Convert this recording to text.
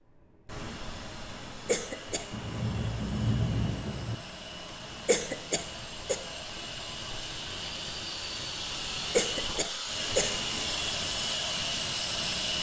(no speech)